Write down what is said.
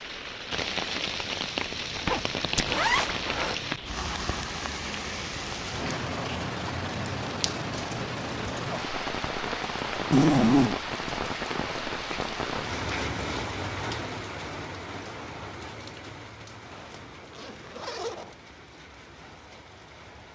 (no speech)